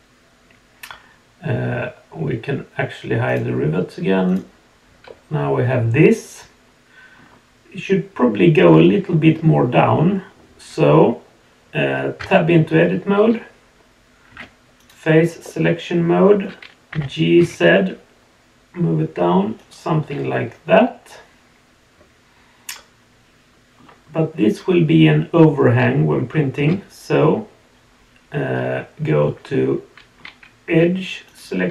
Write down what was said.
We can actually hide the rivets again. Now we have this. It should probably go a little bit more down. So tab into edit mode, face selection mode, GZ, move it down, something like that. But this will be an overhang when printing, so go to edge